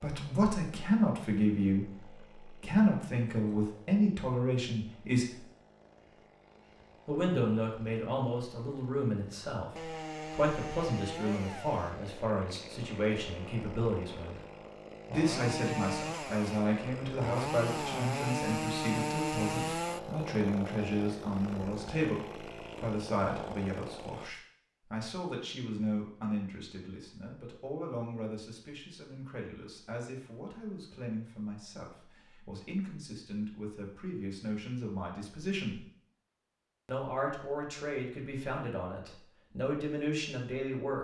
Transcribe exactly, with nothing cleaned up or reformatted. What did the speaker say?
But what I cannot forgive you, cannot think of with any toleration, is... The window nook made almost a little room in itself, quite the pleasantest room in the farm as far as situation and capabilities went. This I said to myself as I came into the house by the kitchen entrance and proceeded to deposit my trading treasures on Nora's table, by the side of a yellow squash. I saw that she was no uninterested listener, but all along rather suspicious and incredulous, as if what I was claiming for myself was inconsistent with her previous notions of my disposition. No art or trade could be founded on it, no diminution of daily work